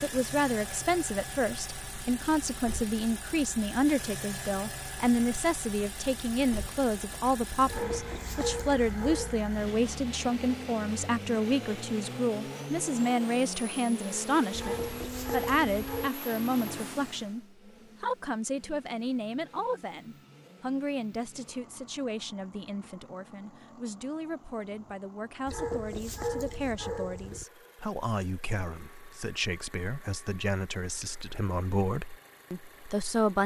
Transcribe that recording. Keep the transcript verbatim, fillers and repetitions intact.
It was rather expensive at first, in consequence of the increase in the undertaker's bill and the necessity of taking in the clothes of all the paupers, which fluttered loosely on their wasted, shrunken forms after a week or two's gruel. Missus Mann raised her hands in astonishment, but added, after a moment's reflection, "How comes he to have any name at all, then?" Hungry and destitute situation of the infant orphan was duly reported by the workhouse authorities to the parish authorities. "How are you, Karen?" said Shakespeare, as the janitor assisted him on board. "Though so abundant